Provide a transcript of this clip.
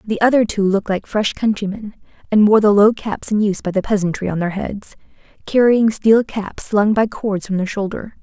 The other two looked like fresh countrymen, and wore the low caps in use by the peasantry on their heads, carrying steel caps slung by cords from their shoulder.